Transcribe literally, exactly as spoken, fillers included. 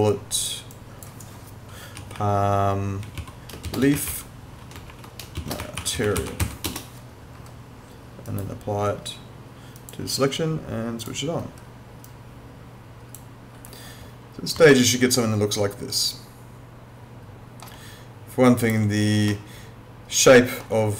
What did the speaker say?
put palm leaf material, and then apply it to the selection and switch it on. So at this stage you should get something that looks like this. For one thing, the shape of